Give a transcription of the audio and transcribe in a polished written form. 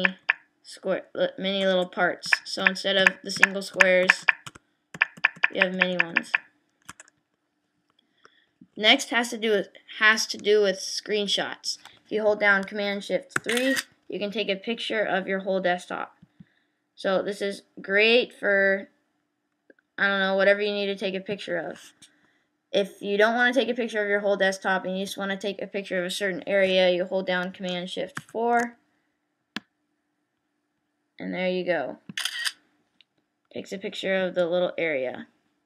little parts. So instead of the single squares, you have many ones. Next has to do with screenshots. If you hold down Command-Shift-3, you can take a picture of your whole desktop. So this is great for, I don't know, whatever you need to take a picture of. If you don't want to take a picture of your whole desktop and you just want to take a picture of a certain area, you hold down Command-Shift-4. And there you go. Takes a picture of the little area.